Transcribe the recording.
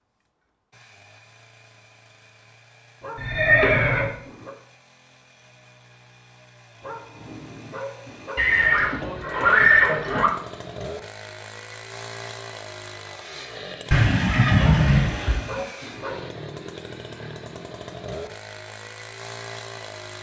(no speech)